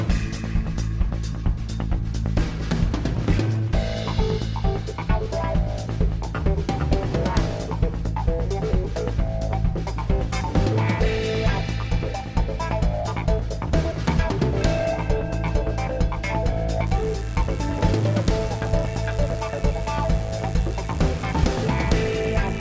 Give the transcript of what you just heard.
(no speech)